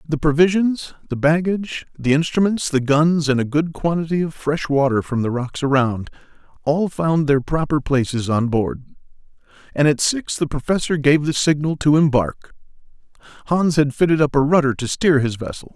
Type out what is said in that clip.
The provisions, the baggage, the instruments, the guns, and a good quantity of fresh water from the rocks around all found their proper places on board. And at 6 the professor gave the signal to embark. Hans had fitted up a rudder to steer his vessel,